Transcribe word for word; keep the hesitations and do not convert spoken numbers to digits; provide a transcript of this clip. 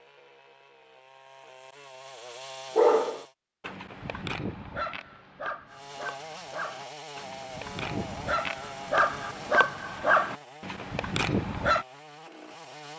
(no speech)